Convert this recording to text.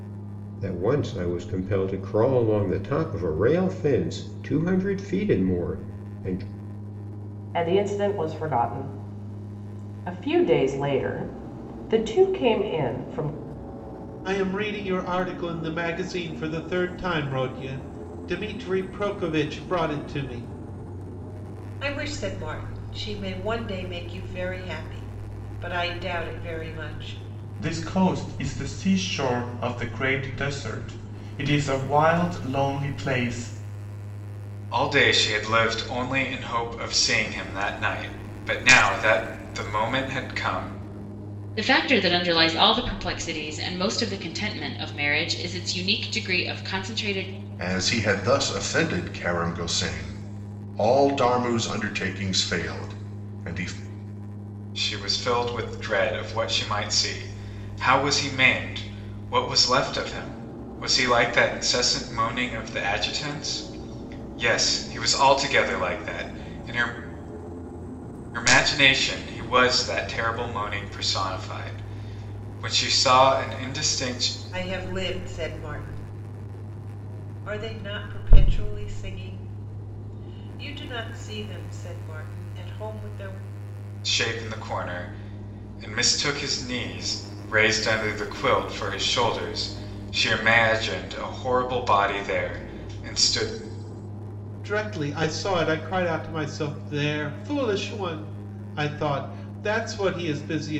that once I was compelled to crawl along the top of a rail fence 200 feet and more, and the incident was forgotten. A few days later, the two came in from... I am reading your article in the magazine for the third time, Rodya. Dmitri Prokofiev brought it to me. I wish, said Martin, she may one day make you very happy, but I doubt it very much. This coast is the seashore of the great desert. It is a wild, lonely place. All day she had lived only in hope of seeing him that night, but now that the moment had come. The factor that underlies all the complexities and most of the contentment of marriage is its unique degree of concentrated... As he had thus offended Karam Gosain, all Dharmu's undertakings failed, and she was filled with dread of what she might see. How was he maimed? What was left of him? Was he like that incessant moaning of the adjutants? Yes, he was altogether like that. In her imagination, he was that terrible moaning personified. When she saw an indistinct... I have lived, said Martin. Are they not perpetually singing? You do not see them, said Martin, at home with their... shape in the corner, and mistook his knees, raised under the quilt for his shoulders. She imagined a horrible body there, and stood... Directly I saw it, I cried out to myself, there, foolish one. I thought, that's what he is busy